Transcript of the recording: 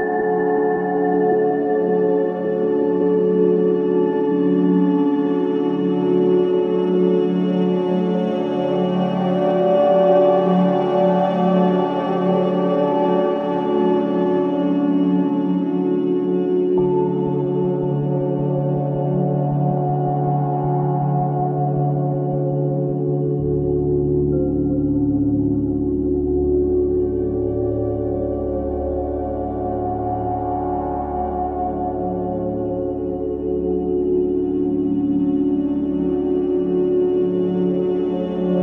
(no speech)